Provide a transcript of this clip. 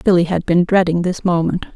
Billy had been dreading this moment.